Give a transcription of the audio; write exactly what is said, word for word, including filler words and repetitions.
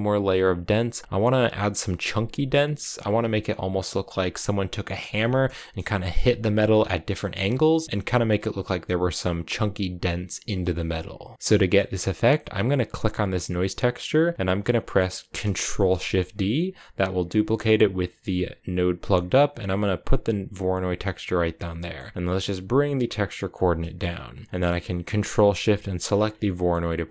more layer of dents. I want to add some chunky dents. I want to make it almost look like someone took a hammer and kind of hit the metal at different angles and kind of make it look like there were some chunky dents into the metal. So to get this effect, I'm going to click on this noise texture and I'm going to press Control Shift D. That will duplicate it with the node plugged up, and I'm going to put the Voronoi texture right down there. And let's just bring the texture coordinate down. And then I can Control Shift and select the Voronoi to